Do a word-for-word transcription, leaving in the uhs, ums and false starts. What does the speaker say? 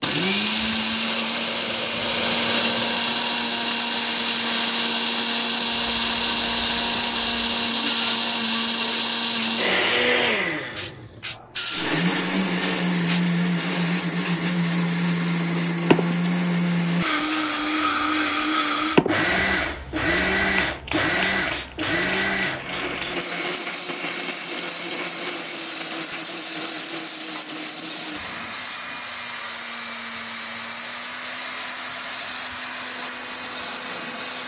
(no speech)